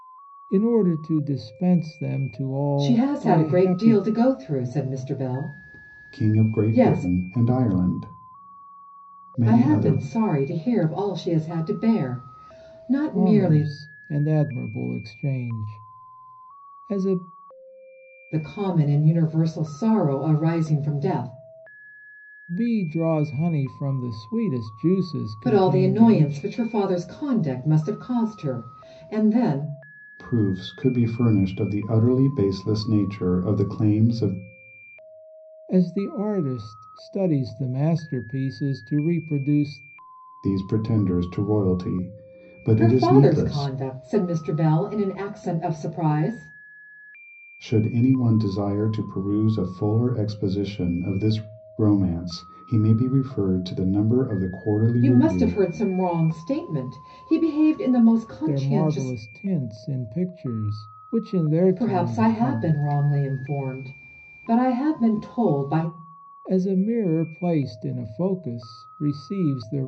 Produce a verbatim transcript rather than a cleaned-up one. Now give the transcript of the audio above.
in order to dispense them to all. She has had a great happy... deal to go through, said Mister Bell. King of Great yes. Britain and Ireland. Many I have other... been sorry to hear of all she has had to bear. Not Honors merely an admirable exchange. As a the common and universal sorrow arising from death. Bee draws honey from the sweetest juices. But all the annoyance which her father's conduct must have caused her, and then proofs could be furnished of the utterly baseless nature of the claims of. As the artist studies the masterpieces to reproduce these pretenders to royalty, but her it is father's needless. Conduct, said Mister Bell in an accent of surprise. Should anyone desire to peruse a fuller exposition of this romance, he may be referred to the number of the Quarterly Review. You must have heard some wrong statement. He behaved in the most conscientious. Their marvelous tints in pictures, which in their perhaps I have been wrongly informed, but I have been told by. As a mirror placed in a focus receives the